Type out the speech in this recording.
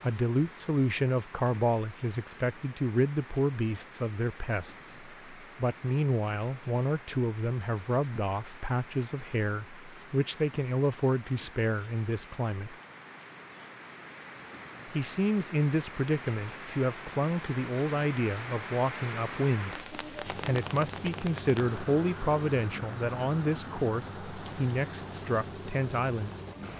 A dilute solution of carbolic is expected to rid the poor beasts of their pests, but meanwhile 1 or 2 of them have rubbed off patches of hair which they can ill afford to spare in this climate. He seems in this predicament to have clung to the old idea of walking upwind, and it must be considered wholly providential that on this course he next struck Tent Island.